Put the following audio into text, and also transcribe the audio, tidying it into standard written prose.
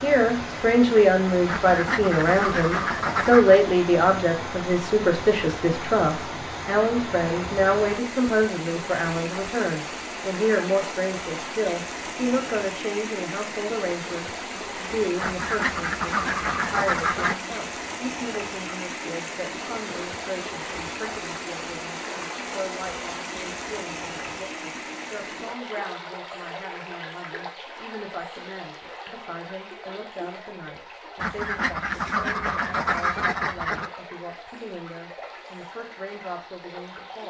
Here, strangely unmoved by the scene around him, so lately the object of his superstitious distrust, Alan's friend now waited composedly for Alan's return, and here, more strangely still, he looked on a change in the household arrangements due in the first instance entirely to himself. These needleton initiatives that ponder illustrations and pertinence of so light on the same feelings and convictions. There are strong grounds against my having him in London, even if I could manage it. I signed him and looked out at the night, and saved himself the turn of the as he walked to the window, and the first raindrops were beginning to fall.